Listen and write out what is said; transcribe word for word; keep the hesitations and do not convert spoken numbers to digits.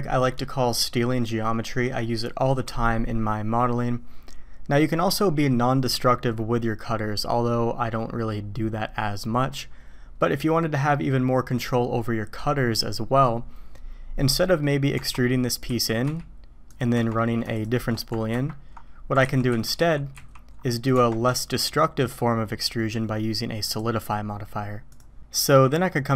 I like to call stealing geometry. I use it all the time in my modeling. Now you can also be non-destructive with your cutters, although I don't really do that as much. But if you wanted to have even more control over your cutters as well, instead of maybe extruding this piece in and then running a different spoolie, what I can do instead is do a less destructive form of extrusion by using a solidify modifier. So then I could come